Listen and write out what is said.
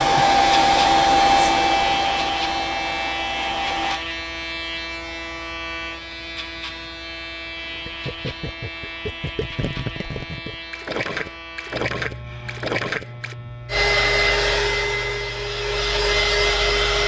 (no speech)